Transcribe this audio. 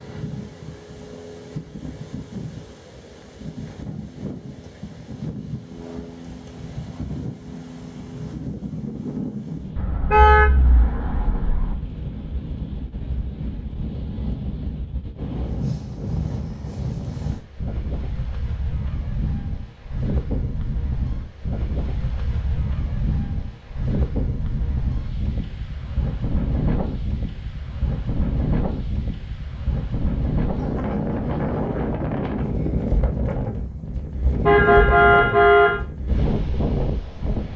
(no speech)